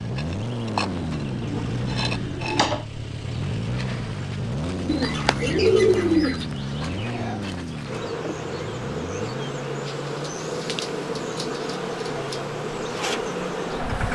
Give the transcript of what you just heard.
(no speech)